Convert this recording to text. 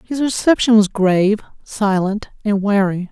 His reception was grave, silent, and wary.